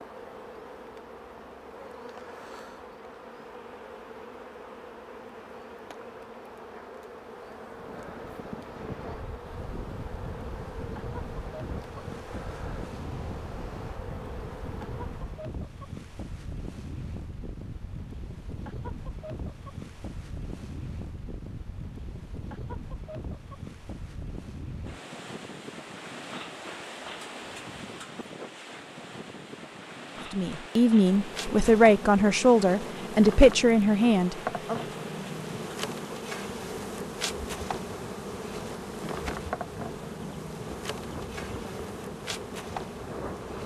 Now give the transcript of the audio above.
Me, Evening, with a rake on her shoulder and a pitcher in her hand.